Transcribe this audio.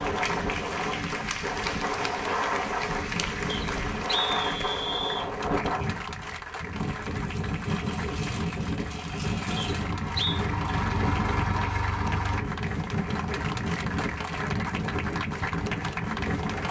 (no speech)